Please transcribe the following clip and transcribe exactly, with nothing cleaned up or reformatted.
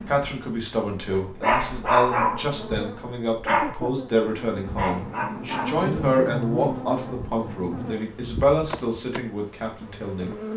Catherine could be stubborn too, and Missus Allen just then coming up to propose Deborah to Ellinghall, she joined her and walked out of the pump room, leaving Isabella still sitting with Captain Tilney.